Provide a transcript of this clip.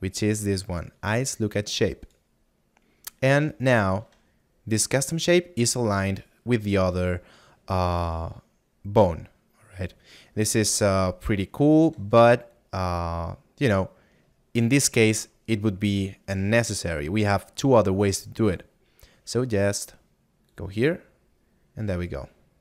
which is this one, eyes look at shape. And now this custom shape is aligned with the other bone, right? This is pretty cool, but you know, in this case, it would be unnecessary. We have two other ways to do it. So just go here, and there we go.